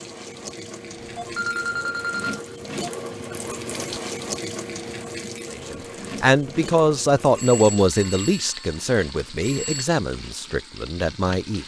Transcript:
And because I thought no one was in the least concerned with me, examined Strickland at my ease.